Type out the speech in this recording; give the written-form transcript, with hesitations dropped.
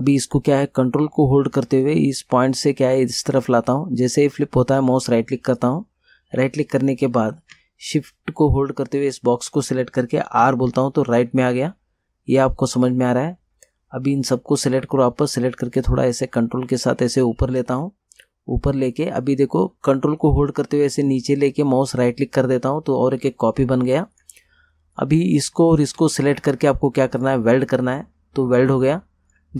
अभी इसको क्या है, कंट्रोल को होल्ड करते हुए इस पॉइंट से क्या है इस तरफ लाता हूँ। जैसे ही फ्लिप होता है माउस राइट क्लिक करता हूँ। राइट क्लिक करने के बाद शिफ्ट को होल्ड करते हुए इस बॉक्स को सिलेक्ट करके R बोलता हूँ तो राइट में आ गया। ये आपको समझ में आ रहा है। अभी इन सबको सिलेक्ट करो, वापस सिलेक्ट करके थोड़ा ऐसे कंट्रोल के साथ ऐसे ऊपर लेता हूँ। ऊपर लेके अभी देखो कंट्रोल को होल्ड करते हुए ऐसे नीचे लेके माउस राइट क्लिक कर देता हूँ तो और एक कॉपी बन गया। अभी इसको और इसको सिलेक्ट करके आपको क्या करना है, वेल्ड करना है। तो वेल्ड हो गया।